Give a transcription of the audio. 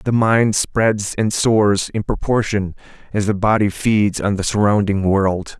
The mind spreads and soars in proportion as the body feeds on the surrounding world.